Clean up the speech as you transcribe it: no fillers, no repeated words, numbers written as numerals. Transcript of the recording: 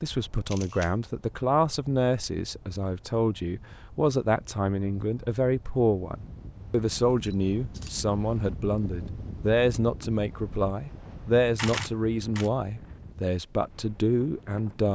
This was put on the ground that the class of nurses, as I have told you, was at that time in England a very poor one. So the soldier knew someone had blundered. Theirs not to make reply, theirs not to reason why, theirs but to do and die.